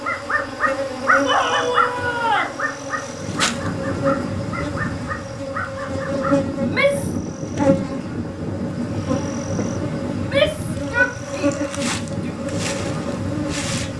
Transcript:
(no speech)